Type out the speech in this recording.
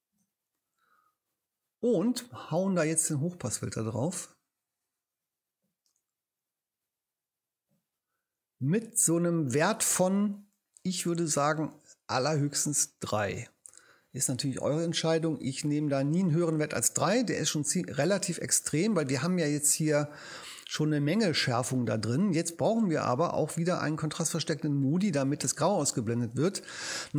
Und hauen da jetzt den Hochpassfilter drauf. Mit so einem Wert von, ich würde sagen, allerhöchstens 3. Ist natürlich eure Entscheidung. Ich nehme da nie einen höheren Wert als 3. Der ist schon relativ extrem, weil wir haben ja jetzt hier schon eine Menge Schärfung da drin. Jetzt brauchen wir aber auch wieder einen kontrastverstärkenden Modi, damit das Grau ausgeblendet wird.